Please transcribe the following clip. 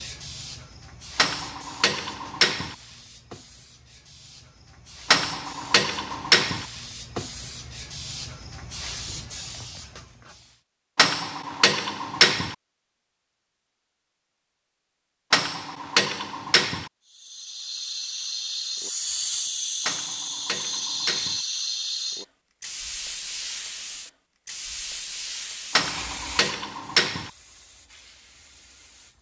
(no speech)